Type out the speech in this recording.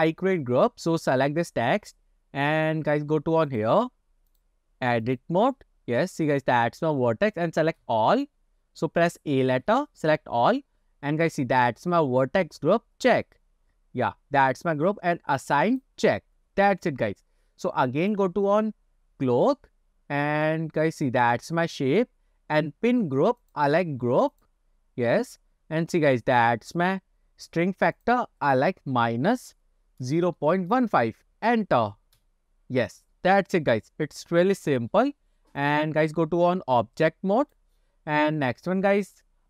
I create group. So select this text and guys go to on here, edit mode. Yes, see guys, that's my vertex and select all. So press A letter, select all, and guys see that's my vertex group, check. Yeah, that's my group, and assign, check. That's it guys. So again go to on cloth, and guys see that's my shape, and pin group, I like group. Yes, and see guys, that's my string factor, I like minus 0.15. Enter. Yes, that's it guys. It's really simple. And guys go to on object mode, and next one guys,